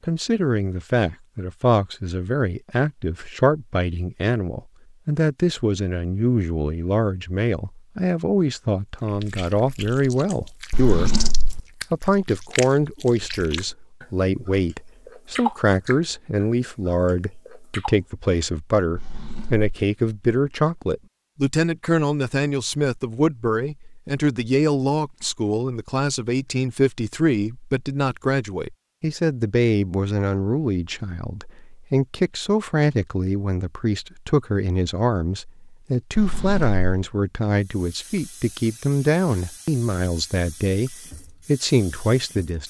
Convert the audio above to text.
Considering the fact that a fox is a very active, sharp-biting animal, and that this was an unusually large male, I have always thought Tom got off very well. Cure: a pint of corned oysters, lightweight, some crackers and leaf lard to take the place of butter, and a cake of bitter chocolate. Lieutenant Colonel Nathaniel Smith of Woodbury entered the Yale Law School in the class of 1853, but did not graduate. He said the babe was an unruly child, and kicked so frantically when the priest took her in his arms that 2 flat irons were tied to its feet to keep them down. 18 miles that day. It seemed twice the distance.